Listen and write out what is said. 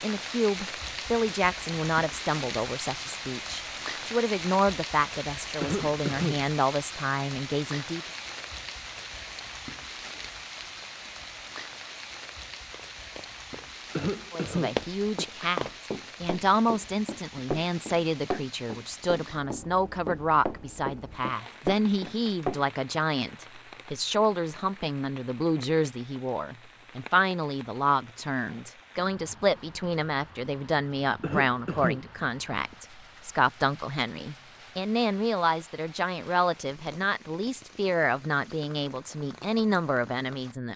In the cube, Billy Jackson would not have stumbled over such a speech. She would have ignored the fact that Esther was holding her hand all this time and gazing deep. Voice of a huge cat, and almost instantly Nan sighted the creature, which stood upon a snow-covered rock beside the path. Then he heaved like a giant, his shoulders humping under the blue jersey he wore, and finally the log turned. "Going to split between them after they've done me up, Brown, according to contract," scoffed Uncle Henry. And Nan realized that her giant relative had not the least fear of not being able to meet any number of enemies in the